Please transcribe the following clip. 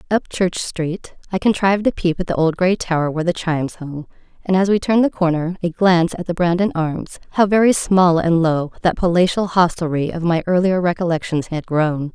Up Church Street, I contrived to peep at the old gray tower where the chimes hung, and as we turned the corner, a glance at the Brandon Arms, how very small and low that palatial hostelry of my earlier recollections had grown.